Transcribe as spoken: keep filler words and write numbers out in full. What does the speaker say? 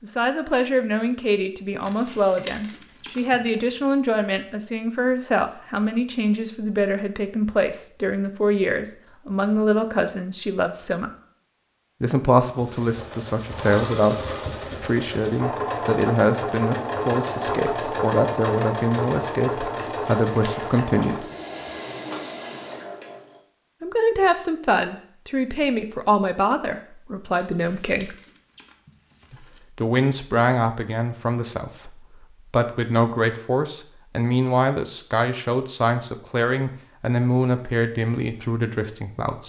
Besides the pleasure of knowing Katie to be almost well again, she had the additional enjoyment of seeing for herself how many changes for the better had taken place, during the four years, among the little cousins she loved so much. It's impossible to listen to such a tale without appreciating that it has been a forced escape, or that there would have been no escape had the bliss continued. I'm going to have some fun, to repay me for all my bother, replied the Gnome King. The wind sprang up again from the south, but with no great force, and meanwhile the sky showed signs of clearing, and the moon appeared dimly through the drifting clouds.